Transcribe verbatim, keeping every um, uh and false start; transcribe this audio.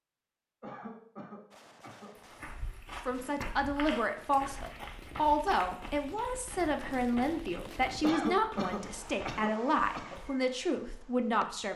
from such a deliberate falsehood, although it was said of her in Linfield that she was not one to stick at a lie when the truth would not serve